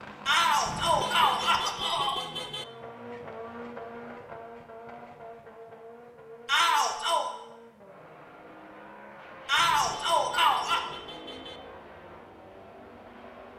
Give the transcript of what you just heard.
(no speech)